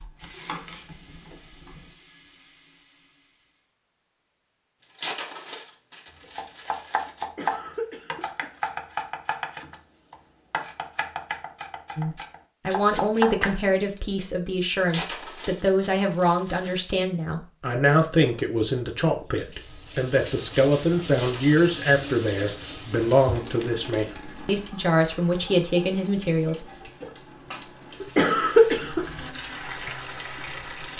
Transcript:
I want only the comparative peace of the assurance that those I have wronged understand now. I now think it was in the chalk pit, and that the skeleton found years after there belonged to this man. He placed the jars from which he had taken his materials.